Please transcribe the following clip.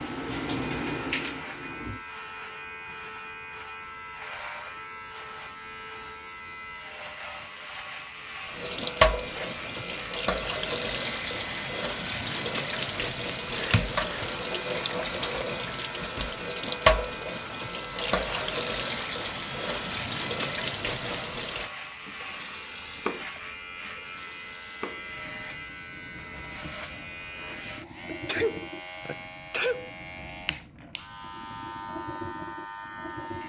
(no speech)